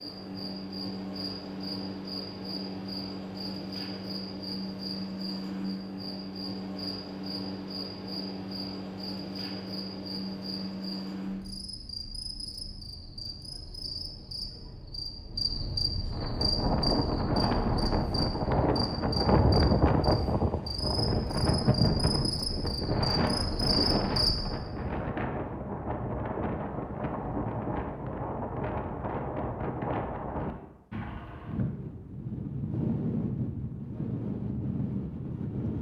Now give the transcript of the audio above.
(no speech)